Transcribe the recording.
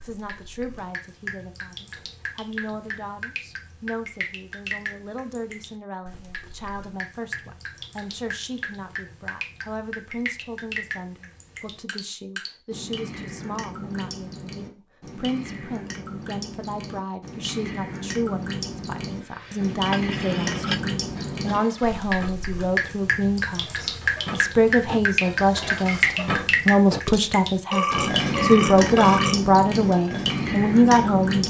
"This is not the true bride," said he to the father. "Have you no other daughters?" "No," said he, "there is only a little dirty Cinderella here, the child of my first wife. I am sure she cannot be the bride." However, the Prince told him to send her. "Look to this shoe. This shoe is too small, and not made for you. Prince, Prince, what can you get for thy bride? For she is not the true one who sits by thy side." He was in dying state also, and on his way home, as he rode through a green copse, a sprig of hazel brushed against him and almost pushed off his hat, so he broke it off and brought it away, and when he got home he